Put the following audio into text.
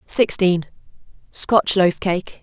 16. Scotch loaf cake.